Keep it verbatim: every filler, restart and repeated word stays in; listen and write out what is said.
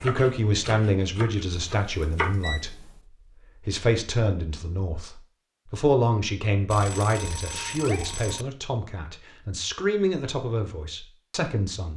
Fukoki was standing as rigid as a statue in the moonlight. His face turned into the north. Before long she came by riding at a furious pace on a tomcat and screaming at the top of her voice, "Second son,